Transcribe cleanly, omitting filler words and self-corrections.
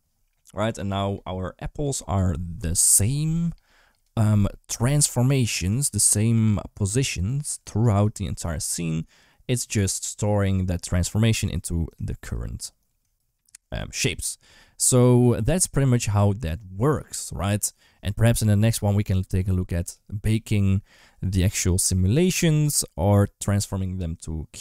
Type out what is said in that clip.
right? And now our apples are the same transformations, the same positions throughout the entire scene. It's just storing that transformation into the current shapes. So that's pretty much how that works, right? And perhaps in the next one we can take a look at baking the actual simulations or transforming them to